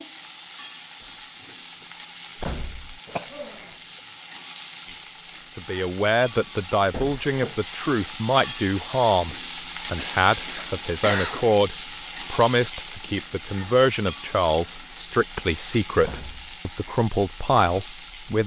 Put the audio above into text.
To be aware that the divulging of the truth might do harm, and had, of his own accord, promised to keep the conversion of Charles strictly secret. The crumpled pile, with